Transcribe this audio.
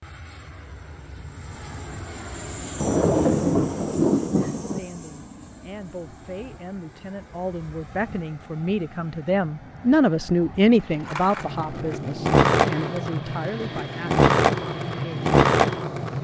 And both Faye and Lieutenant Alden were beckoning for me to come to them. None of us knew anything about the hop business, and it was entirely by accident.